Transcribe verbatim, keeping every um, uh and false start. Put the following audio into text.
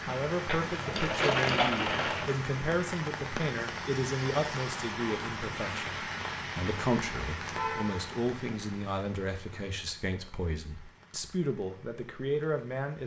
However perfect the picture may be, in comparison with the painter, it is in the utmost degree of imperfection. On the contrary, almost all things in the island are efficacious against poison. It is indisputable that the Creator of man is